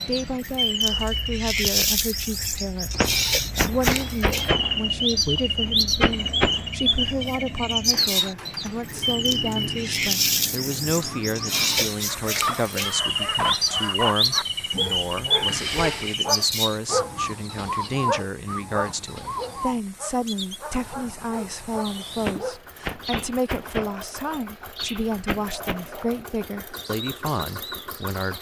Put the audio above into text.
Day by day, her heart grew heavier and her cheeks paler. One evening, when she had waited for him to leave, she put her water pot on her shoulder and went slowly down to the spring. There was no fear that his feelings towards the governess would become too warm, nor was it likely that Miss Morris should encounter danger in regards to it. Then, suddenly, Tephany's eyes fell on the clothes, and to make up for lost time, she began to wash them with great vigor. Lady Fawn, when our